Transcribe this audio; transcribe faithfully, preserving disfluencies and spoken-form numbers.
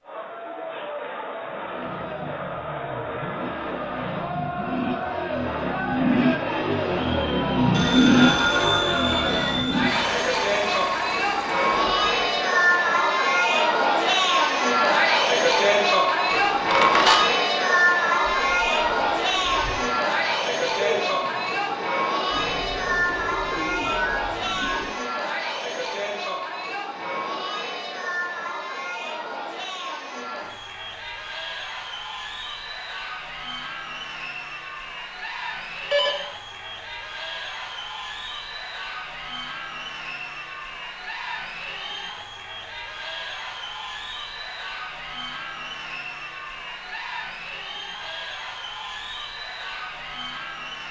(no speech)